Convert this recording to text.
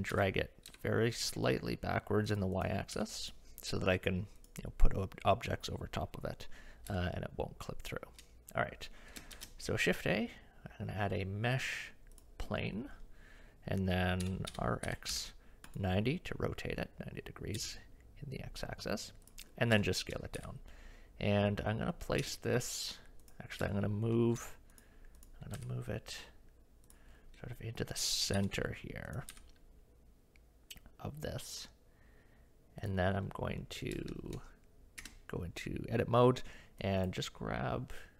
drag it very slightly backwards in the y-axis so that I can put objects over top of it and it won't clip through. All right, so Shift A, I'm going to add a mesh plane, and then RX 90 to rotate it 90 degrees in the x-axis, and then just scale it down. And I'm going to place this, actually I'm going to move it sort of into the center here of this. And then I'm going to go into edit mode and just grab